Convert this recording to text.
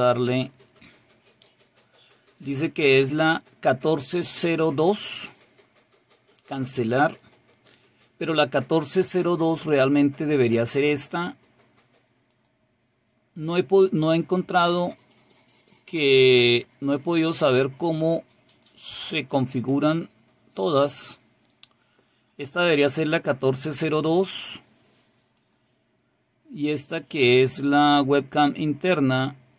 Darle, dice que es la 1402, cancelar, pero la 1402 realmente debería ser esta. No he encontrado que no he podido saber cómo se configuran todas. Esta debería ser la 1402 y esta que es la webcam interna